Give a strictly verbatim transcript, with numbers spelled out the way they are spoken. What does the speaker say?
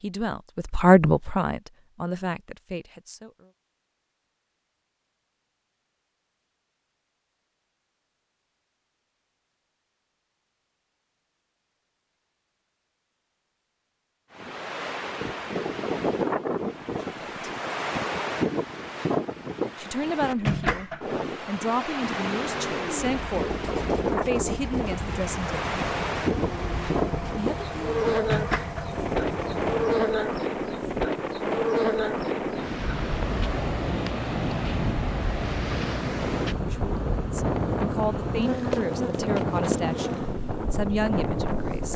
He dwelt with pardonable pride on the fact that fate had so early She turned about on her heel, and dropping into the nearest chair, sank forward, her face hidden against the dressing table. And called the faint curves of a terracotta statue, some young image of grace.